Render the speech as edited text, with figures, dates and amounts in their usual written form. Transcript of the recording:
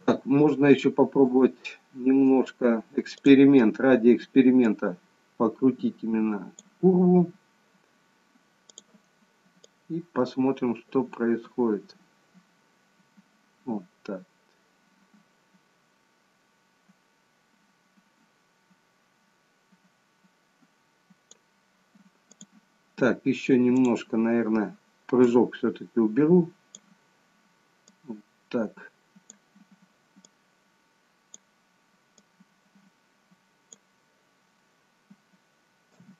Так, можно еще попробовать немножко эксперимент, ради эксперимента покрутить именно курву. И посмотрим, что происходит. Вот так. Так, еще немножко, наверное, прыжок все-таки уберу. Вот так.